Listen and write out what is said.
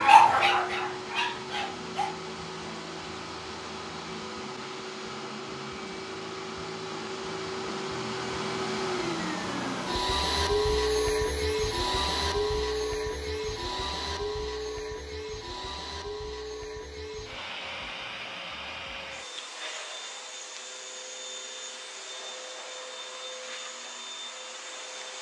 (no speech)